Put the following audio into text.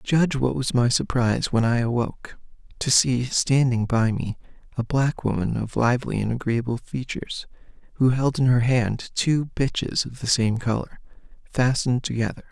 Judge what was my surprise when I awoke, to see standing by me a black woman of lively and agreeable features, who held in her hand 2 bitches of the same color, fastened together.